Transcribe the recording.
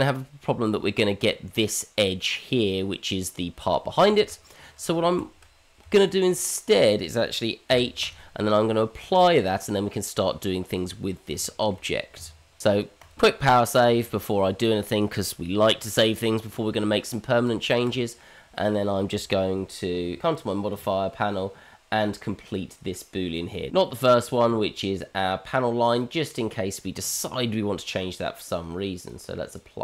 have a problem that we're going to get this edge here, which is the part behind it. So what I'm going to do instead is actually H, and then I'm going to apply that, and then we can start doing things with this object. So quick power save before I do anything, because we like to save things before we're going to make some permanent changes. And then I'm just going to come to my modifier panel and complete this boolean here. Not the first one, which is our panel line, just in case we decide we want to change that for some reason. So let's apply